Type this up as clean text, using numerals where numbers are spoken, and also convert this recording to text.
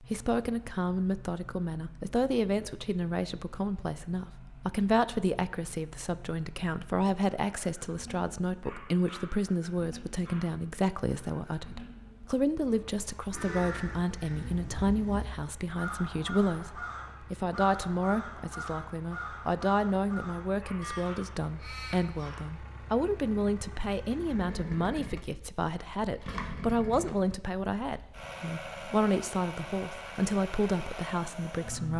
He spoke in a calm and methodical manner, as though the events which he narrated were commonplace enough. I can vouch for the accuracy of the subjoined account, for I have had access to Lestrade's notebook, in which the prisoner's words were taken down exactly as they were uttered. Clorinda lived just across the road from Aunt Emmy in a tiny white house behind some huge willows. If I die tomorrow, as is likely enough, I die knowing that my work in this world is done, and well done. I would have been willing to pay any amount of money for gifts if I had had it, but I wasn't willing to pay what I had. One on each side of the horse, until I pulled up at the house in the Brixton Road.